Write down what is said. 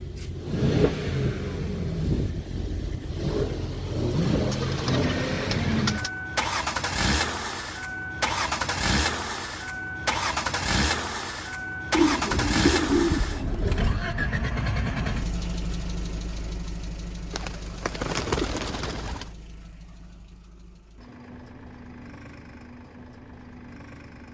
(no speech)